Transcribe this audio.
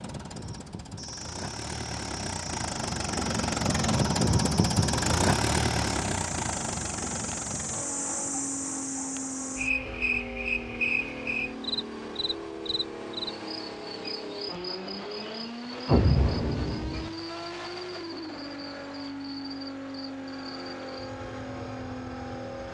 (no speech)